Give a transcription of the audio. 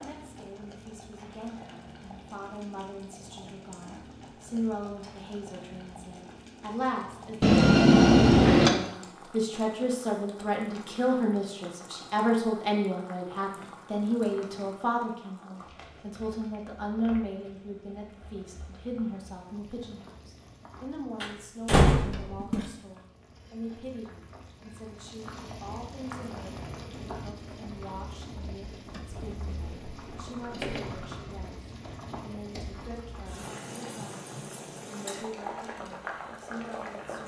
Next day, when the feast was again held, and father, mother, and sisters were gone, Cinderella went to the hazel tree and said, "At last, this treacherous servant threatened to kill her mistress if she ever told anyone what had happened." Then he waited till her father came home and told him that the unknown maiden who had been at the feast had hidden herself in the pigeon house. In the morning, Snow White told them all her story, and they pitied her and said that she would put all things in order and cook and wash and knit and spin for them. She wanted to know where she went, and then took good care of her and every right of her, Cinderella would soon